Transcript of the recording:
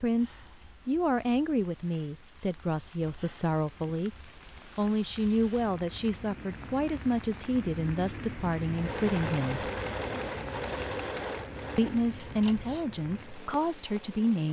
"Prince, you are angry with me," said Graciosa sorrowfully. Only she knew well that she suffered quite as much as he did in thus departing and quitting him. Sweetness and intelligence caused her to be named